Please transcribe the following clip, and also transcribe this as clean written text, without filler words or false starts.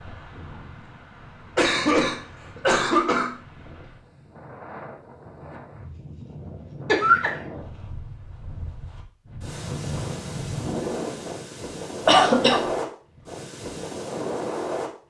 (no speech)